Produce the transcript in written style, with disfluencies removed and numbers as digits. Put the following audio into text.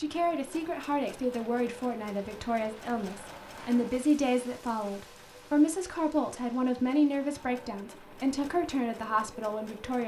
She carried a secret heartache through the worried fortnight of Victoria's illness and the busy days that followed, for Mrs. Carr-Boldt had one of many nervous breakdowns and took her turn at the hospital when Victoria